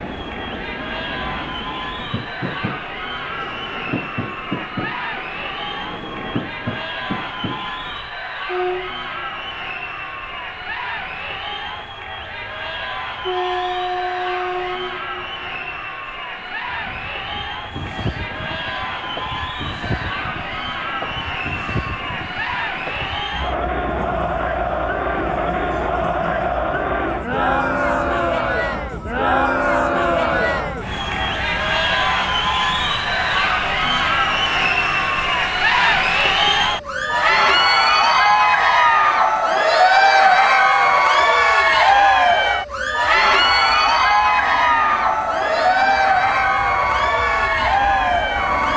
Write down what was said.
(no speech)